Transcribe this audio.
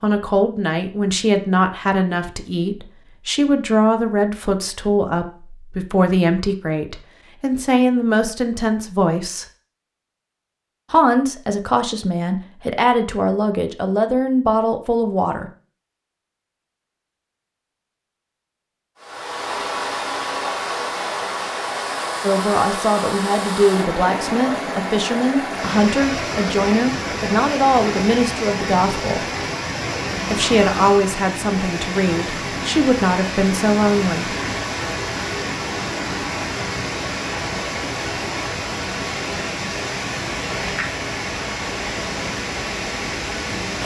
On a cold night, when she had not had enough to eat, she would draw the red footstool up before the empty grate and say in the most intense voice, Hans, as a cautious man, had added to our luggage a leathern bottle full of water. However, I saw that we had to do with a blacksmith, a fisherman, a hunter, a joiner, but not at all with a minister of the gospel. If she had always had something to read, she would not have been so lonely.